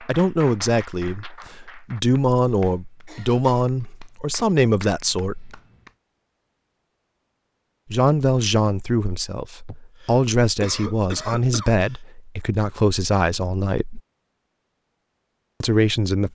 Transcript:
I don't know exactly. Dumon or Domon, or some name of that sort. Jean Valjean threw himself, all dressed as he was, on his bed, and could not close his eyes all night. Alterations in the